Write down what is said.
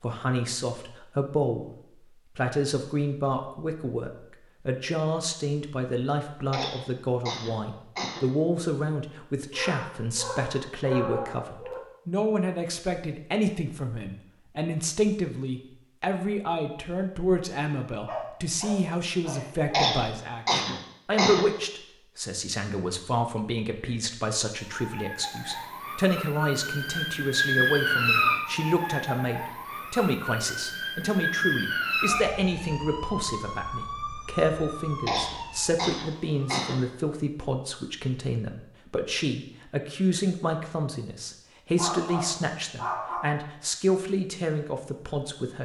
For honey soft, a bowl, platters of green bark wickerwork, a jar stained by the lifeblood of the god of wine. The walls around with chaff and spattered clay were covered. No one had expected anything from him, and instinctively, every eye turned towards Amabel to see how she was affected by his action. "I am bewitched," Cersei's anger was far from being appeased by such a trivial excuse. Turning her eyes contemptuously away from me, she looked at her maid. "Tell me, Chrysis, and tell me truly, is there anything repulsive about me?" Careful fingers separate the beans from the filthy pods which contain them, but she, accusing my clumsiness, hastily snatched them, and, skillfully tearing off the pods with her